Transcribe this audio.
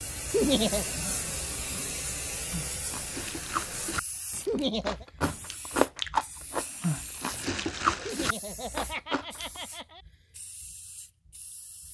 (no speech)